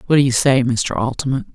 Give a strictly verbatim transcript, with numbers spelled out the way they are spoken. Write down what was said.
What do you say, Mister Ultimate?